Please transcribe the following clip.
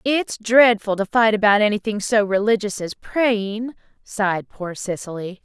"It's dreadful to fight about anything so religious as praying," sighed poor Cicely.